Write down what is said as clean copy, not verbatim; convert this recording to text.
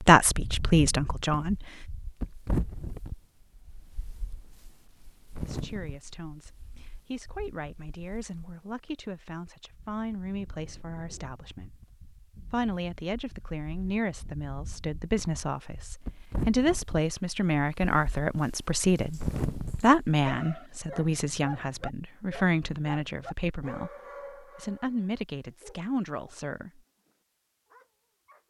that speech pleased Uncle John. His cheeriest tones. "He's quite right, my dears, and we're lucky to have found such a fine, roomy place for our establishment." Finally, at the edge of the clearing, nearest the mills, stood the business office, and to this place Mr. Merrick and Arthur at once proceeded. "That man," said Louisa's young husband, referring to the manager of the paper mill, "is an unmitigated scoundrel, sir."